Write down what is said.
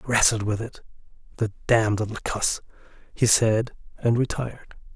wrestled with it. "The damned little cuss," he said, and retired.